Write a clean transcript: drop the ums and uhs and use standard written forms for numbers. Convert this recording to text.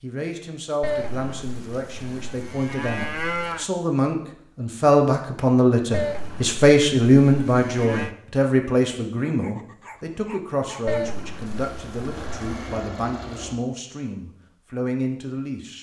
He raised himself to glance in the direction which they pointed on, saw the monk, and fell back upon the litter, his face illumined by joy. At every place for Grimaud, they took a crossroads which conducted the little troop by the bank of a small stream flowing into the Lys.